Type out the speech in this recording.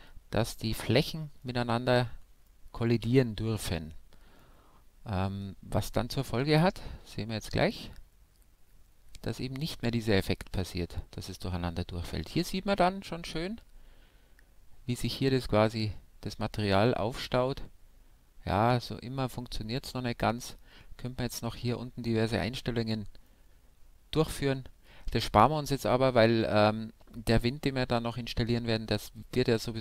dass die Flächen miteinander kollidieren dürfen. Was dann zur Folge hat, sehen wir jetzt gleich, dass eben nicht mehr dieser Effekt passiert, dass es durcheinander durchfällt. Hier sieht man dann schon schön, wie sich hier das Material aufstaut. Ja, so immer funktioniert es noch nicht ganz. Könnte man jetzt noch hier unten diverse Einstellungen durchführen. Das sparen wir uns jetzt aber, weil der Wind, den wir da noch installieren werden, das wird ja sowieso